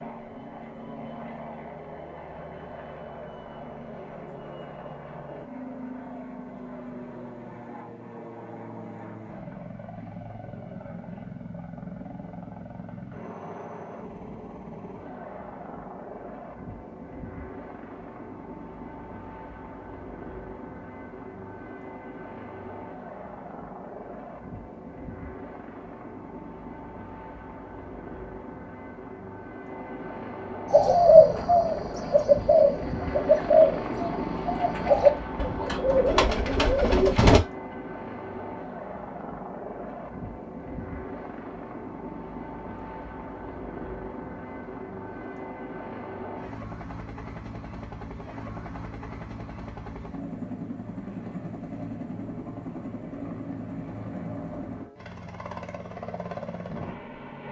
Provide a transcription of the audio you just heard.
(no speech)